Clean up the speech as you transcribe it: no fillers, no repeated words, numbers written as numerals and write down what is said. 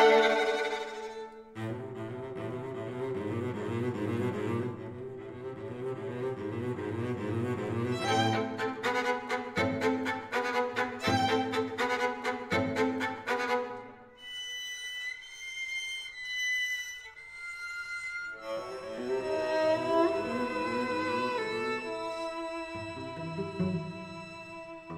(no speech)